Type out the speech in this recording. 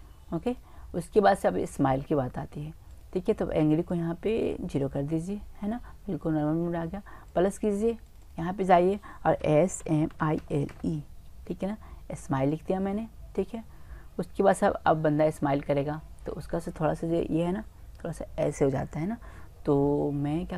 Okay, उसके बाद से अब स्माइल की बात आती है। ठीक है, तो एंग्री को यहाँ पे 0 कर दीजिए, है ना, बिल्कुल नॉर्मल मोड आ गया। प्लस कीजिए, यहाँ पे जाइए और SMILE, ठीक है ना, स्माइल लिख दिया मैंने। ठीक है, उसके बाद अब बंदा स्माइल करेगा तो उसका से थोड़ा सा ये है ना, थोड़ा सा ऐसे हो जाता है ना, तो मैं क्या